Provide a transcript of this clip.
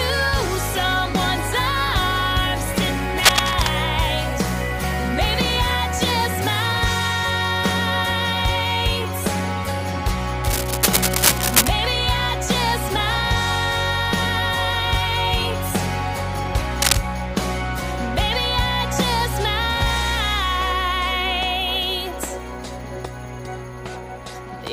(no speech)